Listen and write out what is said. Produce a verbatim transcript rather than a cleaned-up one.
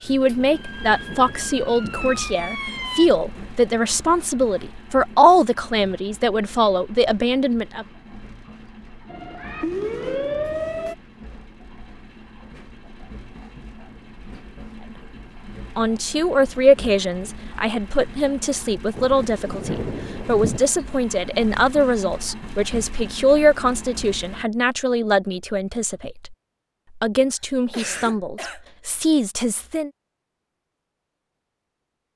He would make that foxy old courtier feel that the responsibility for all the calamities that would follow the abandonment of On two or three occasions, I had put him to sleep with little difficulty, but was disappointed in other results which his peculiar constitution had naturally led me to anticipate. Against whom he stumbled, seized his thin